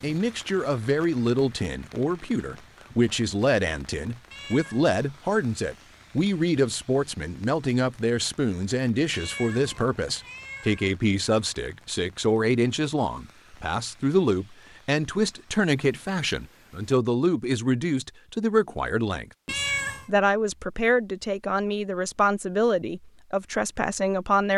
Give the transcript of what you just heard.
a mixture of very little tin or pewter, which is lead and tin, with lead hardens it. We read of sportsmen melting up their spoons and dishes for this purpose. Take a piece of stick 6 or 8 inches long, pass through the loop, and twist tourniquet fashion until the loop is reduced to the required length. That I was prepared to take on me the responsibility of trespassing upon their